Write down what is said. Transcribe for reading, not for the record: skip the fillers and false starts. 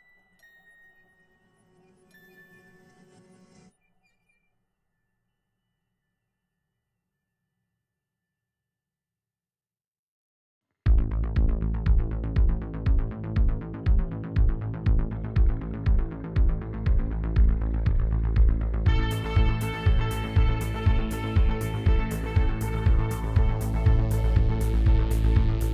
(no speech)